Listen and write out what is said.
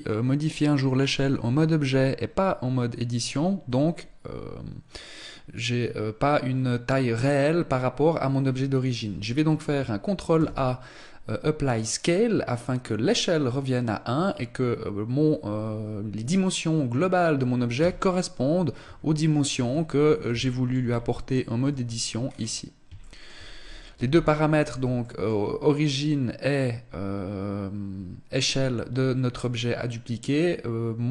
modifier un jour l'échelle en mode objet et pas en mode édition, donc j'ai pas une taille réelle par rapport à mon objet d'origine. Je vais donc faire un CTRL A Apply Scale afin que l'échelle revienne à 1 et que les dimensions globales de mon objet correspondent aux dimensions que j'ai voulu lui apporter en mode édition ici. Les deux paramètres, donc origine et échelle de notre objet à dupliquer,